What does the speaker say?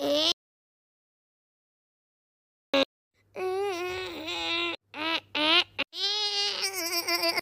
(no speech)